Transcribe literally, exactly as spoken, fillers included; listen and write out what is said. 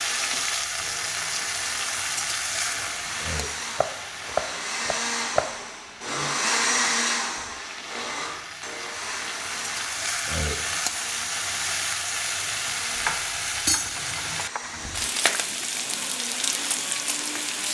(no speech)